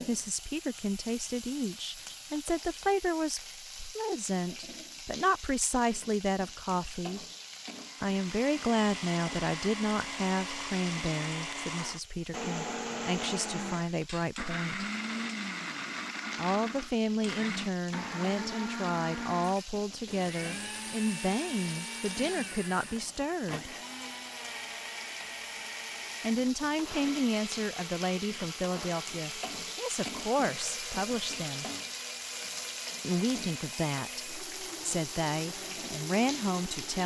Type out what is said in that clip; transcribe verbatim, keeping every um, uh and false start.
Missus Peterkin tasted each and said the flavor was pleasant, but not precisely that of coffee. "I am very glad now that I did not have cranberry," said Missus Peterkin, anxious to find a bright point. All the family in turn went and tried, all pulled together. In vain, the dinner could not be stirred. And in time came the answer of the lady from Philadelphia. "Yes, of course, publish them." "We think of that," said they, and ran home to tell